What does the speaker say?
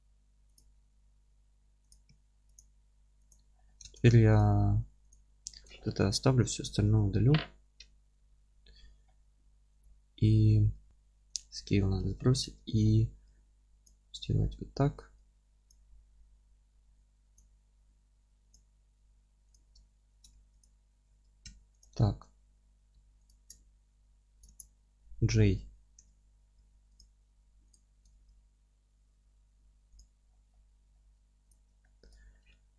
Теперь я это оставлю, все остальное удалю. И скейл надо сбросить и сделать вот так. Так. J.